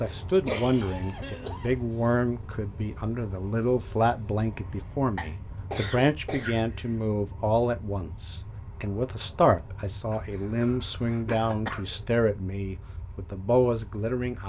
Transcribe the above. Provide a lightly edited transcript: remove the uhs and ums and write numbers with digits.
I stood wondering if the big worm could be under the little flat blanket before me. The branch began to move all at once, and with a start I saw a limb swing down to stare at me with the boa's glittering